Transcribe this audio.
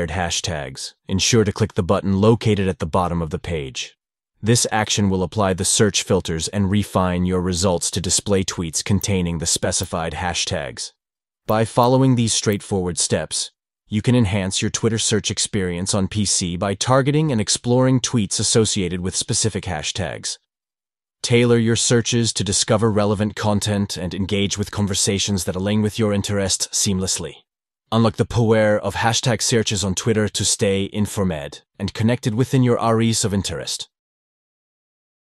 hashtags, ensure to click the button located at the bottom of the page. This action will apply the search filters and refine your results to display tweets containing the specified hashtags. By following these straightforward steps, you can enhance your Twitter search experience on PC by targeting and exploring tweets associated with specific hashtags. Tailor your searches to discover relevant content and engage with conversations that align with your interests seamlessly. Unlock the power of hashtag searches on Twitter to stay informed and connected within your areas of interest.